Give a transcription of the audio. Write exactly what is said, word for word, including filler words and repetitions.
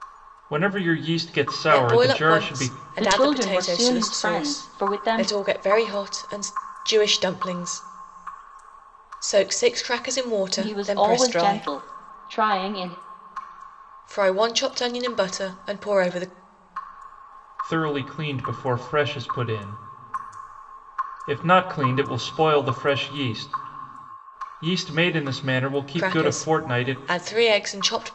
Whenever your yeast gets sour, the jar should be... And the children were soon his friends, for with them... Let all get very hot, and Jewish dumplings. Soak six crackers in water, he was then press dry. Gentle, trying in... Fry one chopped onion in butter, and pour over the... Thoroughly cleaned before fresh is put in. If not cleaned, it will spoil the fresh yeast. Yeast made in this manner will keep crackers. Good a fortnight. It... Add three eggs and chopped